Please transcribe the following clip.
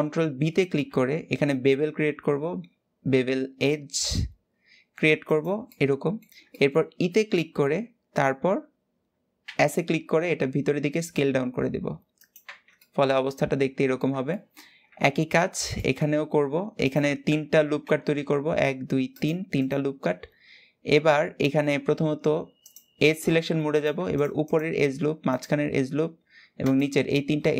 Control বিতে click করে এখানে বেভেল ক্রিয়েট করব, বেভেল এজ ক্রিয়েট করব এরকম। এরপর ইতে ক্লিক করে তারপর এসে ক্লিক করে এটা ভিতরের দিকে স্কেল ডাউন করে দেব, ফলে অবস্থাটা দেখতে এরকম হবে। একই কাজ এখানেও করব, এখানে 3টা লুপ কাট তৈরি করব, 1 2 3 3টা লুপ কাট। এবার এখানে প্রথমত এজ সিলেকশন মোডে যাব, এবার উপরের এজ লুপ, মাঝখানের এজ লুপ এবং নিচের এই 3টা